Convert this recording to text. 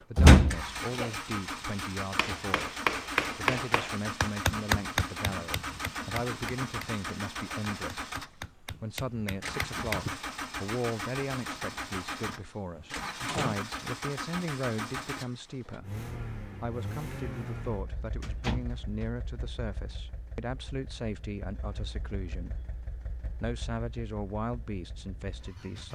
The darkness always deep 20 yards before us prevented us from estimating the length of the gallery, and I was beginning to think it must be endless, when suddenly at 6 o'clock a wall very unexpectedly stood before us. Besides, if the ascending road did become steeper, I was comforted with the thought that it was bringing us nearer to the surface, with absolute safety and utter seclusion. No savages or wild beasts infested these